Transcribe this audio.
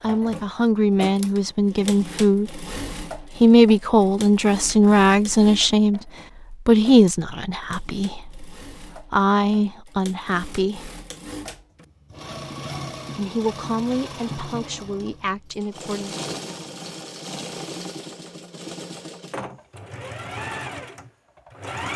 I'm like a hungry man who has been given food. He may be cold and dressed in rags and ashamed, but he is not unhappy. I unhappy. And he will calmly and punctually act in accordance.